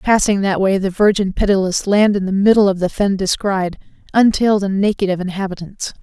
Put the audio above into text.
Passing that way, the virgin pitiless land in the middle of the fen descried, untailed and naked of inhabitants.